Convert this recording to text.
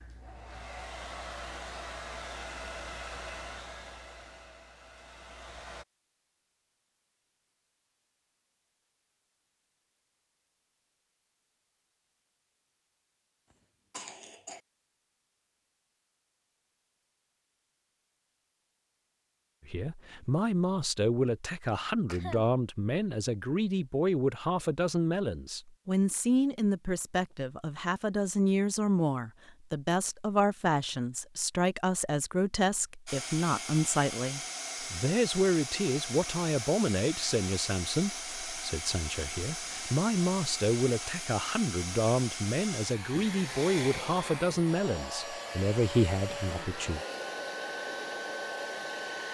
Here, my master will attack 100 armed men as a greedy boy would 6 melons. When seen in the perspective of 6 years or more, the best of our fashions strike us as grotesque, if not unsightly. There's where it is what I abominate, Señor Samson, said Sancho here. My master will attack 100 armed men as a greedy boy would 6 melons, whenever he had an opportunity.